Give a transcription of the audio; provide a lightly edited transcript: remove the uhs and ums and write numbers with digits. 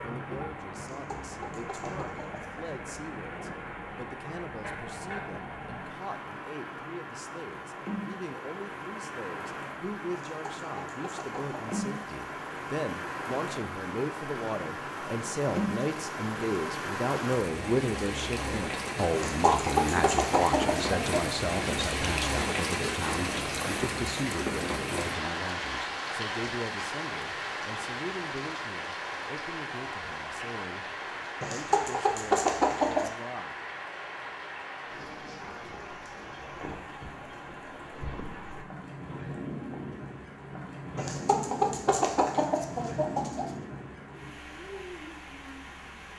and the villagers saw this, they turned and fled seawards. But the cannibals pursued them and caught and ate 3 of the slaves, leaving only 3 slaves, who with Janshah reached the boat in safety. Then, launching her, made for the water, and sailed nights and days without knowing whither their ship went. Oh, mocking magic watch, I said to myself as I passed out over the town, and took the seaward with my clothes and my watches. So Gabriel descended, and saluting Beruchniel, opened the gate to him, saying, Enter this world of Allah.